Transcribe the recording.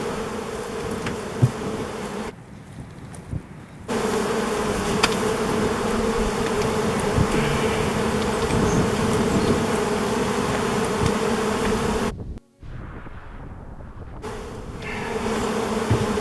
(no speech)